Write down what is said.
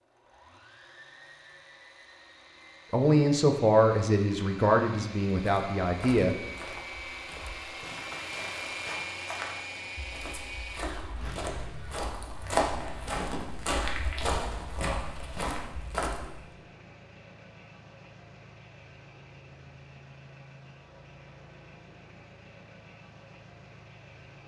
only insofar as it is regarded as being without the idea